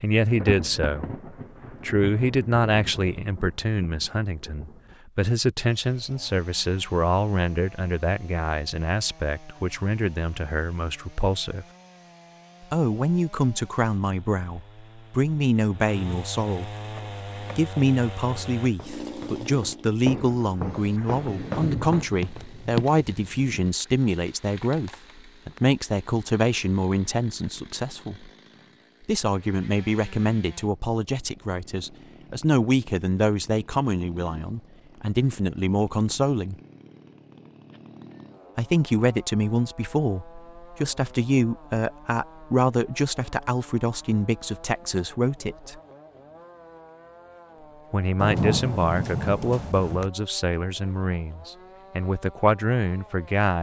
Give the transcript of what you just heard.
and yet he did so. True, he did not actually importune Miss Huntington, but his attentions and services were all rendered under that guise and aspect which rendered them to her most repulsive. "Oh, when you come to crown my brow, bring me no bay nor sorrel. Give me no parsley wreath, but just the legal long green laurel. On the contrary, their wider diffusion stimulates their growth, and makes their cultivation more intense and successful." This argument may be recommended to apologetic writers as no weaker than those they commonly rely on, and infinitely more consoling. "I think you read it to me once before, just after just after Alfred Austin Biggs of Texas wrote it." When he might disembark a couple of boatloads of sailors and marines, and with the quadroon for guide